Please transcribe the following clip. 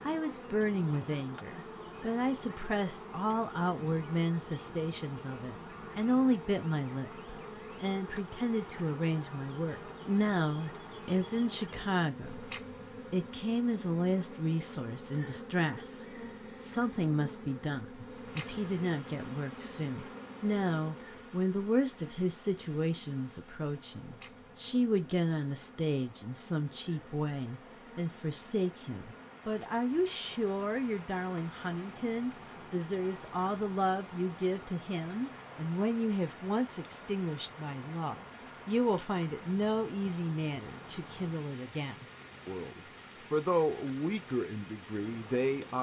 I was burning with anger, but I suppressed all outward manifestations of it, and only bit my lip, and pretended to arrange my work. Now, as in Chicago, it came as a last resource in distress. Something must be done, if he did not get work soon. Now, when the worst of his situation was approaching, she would get on the stage in some cheap way and forsake him. But are you sure your darling Huntington deserves all the love you give to him? And when you have once extinguished my love, you will find it no easy matter to kindle it again. Well, for though weaker in degree, they are